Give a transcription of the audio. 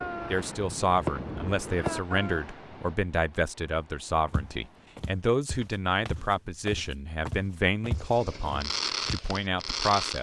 They are still sovereign unless they have surrendered or been divested of their sovereignty. And those who deny the proposition have been vainly called upon to point out the process